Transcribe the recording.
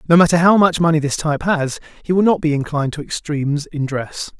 No matter how much money this type has, he will not be inclined to extremes in dress.